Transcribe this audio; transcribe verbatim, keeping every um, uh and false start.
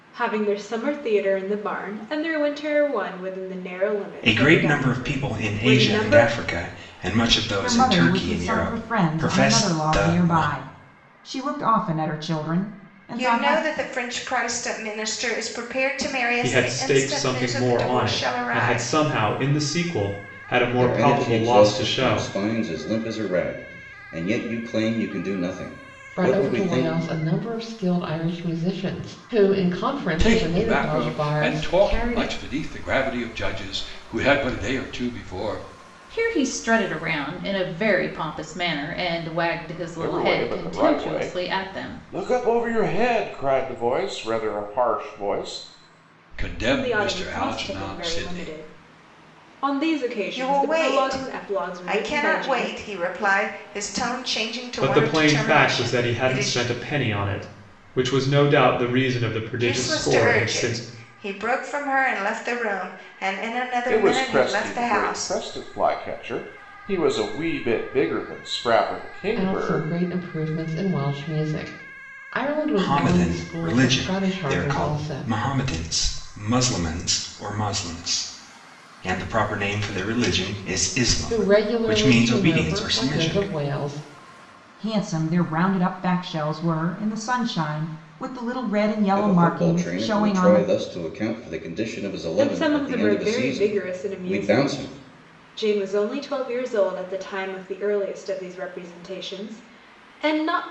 having their summer theater in the barn and their winter one within the narrow limits. A great number of people in Asia and Africa, and much of those in Turkey and Europe, professed the... nearby. She looked often at her children. And you know that the French Protestant minister is prepared to marry us. He had staked something more on it, and had somehow, in the sequel, had a more palpable loss to show. Spines as limp as a rag, and yet you claim you can do nothing. Brought over to Wales a number of skilled Irish musicians, who, in conference with the native Welsh bards, and talked much beneath the gravity of judges who had but a day or two before. Here he strutted around in a very pompous manner and wagged his little head contemptuously at them. Look up over your head, cried the voice, rather a harsh voice. Condemned Mister Algernon Sidney. On these occasions, you will the wait. prologues and epilogues were I cannot wait, he replied, his tone changing to but one of determination. But the plain fact was that he hadn't spent a penny on it, which was no doubt the reason of the prodigious score since... He broke from her and left the room, and in another it minute he left the house. It was Cresty the great flycatcher. He was a wee bit bigger than Scrapper the kingbird. And for great improvements in Welsh music. Ireland was Mohammedan religion. They are called Mohammedans, Muslimans, or Muslims. And the proper name for their religion is Islam, which means obedience or submission. Of Wales. Handsome, their rounded-up back shells were, in the sunshine, with the little red and yellow markings showing on them. Thus to account for the condition of his eleven some of them were very vigorous and amusing. We bounce him. Jane was only twelve years old at the time of the earliest of these representations, and not